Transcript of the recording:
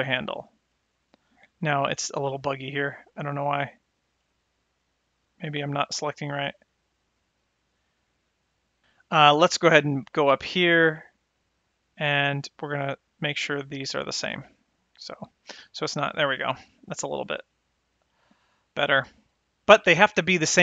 handle. Now it's a little buggy here. I don't know why. Maybe I'm not selecting right. Let's go ahead and go up here, and we're gonna make sure these are the same. So it's not, there we go. That's a little bit better. But they have to be the same